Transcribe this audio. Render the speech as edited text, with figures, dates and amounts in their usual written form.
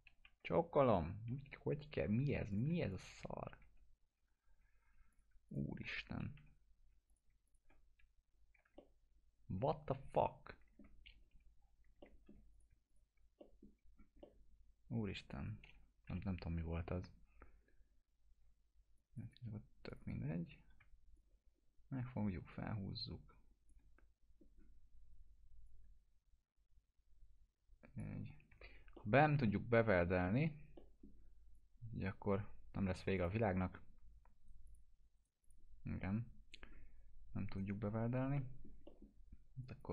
Csókolom! Hogy kell? Mi ez? Mi ez a szar? Úristen! What the fuck? Úristen! Nem tudom mi volt az. Tök mindegy. Megfogjuk, felhúzzuk. Ha be nem tudjuk beveldelni, ugye akkor nem lesz vége a világnak. Igen. Nem tudjuk beveldelni. Akkor